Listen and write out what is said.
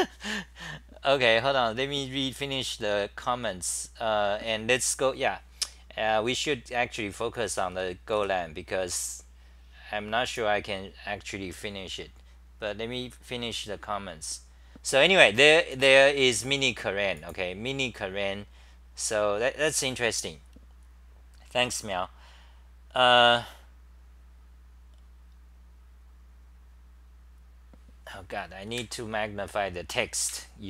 Okay, hold on. Let me finish the comments. And let's go. Yeah, we should actually focus on the Golang because I'm not sure I can actually finish it. But let me finish the comments. So anyway, there is mini Karen. Okay, mini Karen. So that's interesting. Thanks, Meow. Oh God, I need to magnify the text